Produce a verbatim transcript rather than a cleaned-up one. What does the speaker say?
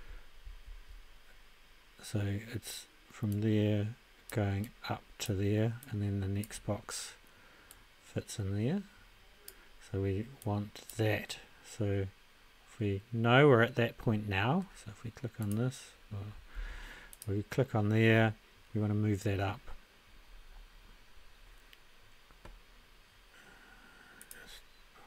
So it's from there going up to there, and then the next box fits in there. So we want that. So if we know we're at that point now, so if we click on this, or we click on there, we want to move that up.